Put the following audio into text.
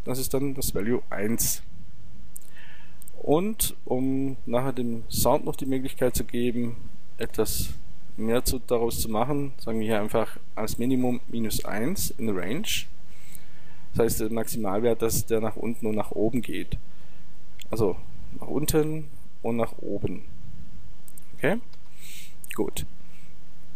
Das ist dann das Value 1. Und um nachher dem Sound noch die Möglichkeit zu geben, etwas mehr daraus zu machen, sagen wir hier einfach als Minimum -1 in Range. Das heißt, der Maximalwert, dass der nach unten und nach oben geht. Also nach unten und nach oben. Okay? Gut.